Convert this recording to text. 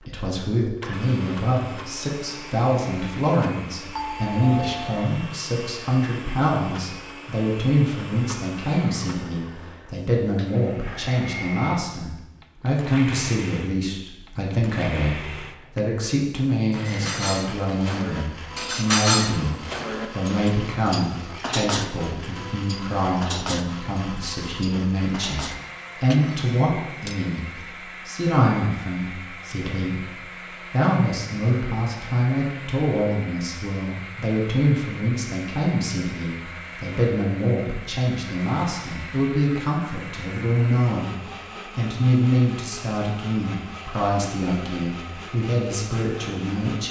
'Twas worth to me above 6,000 florins, in English coin 600 pounds. They returned from whence they came, said he; they did no more but change their master. I have come to see, at least I think I have, that except a man has God dwelling in him, he may be, or may become, capable of any crime within the compass of human nature. And to what then? Said I nothing? Said he. Thou hast no pastime at all in this world. They returned from whence they came, said he; they did no more but change their master. It would be a comfort to have it all known, and to never need to start again. Prize the idea. We have a spiritual nature.